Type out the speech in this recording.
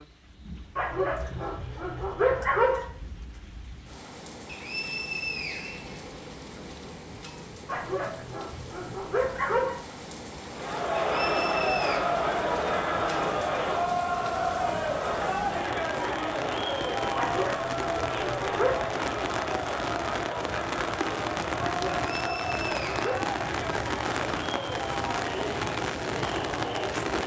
(no speech)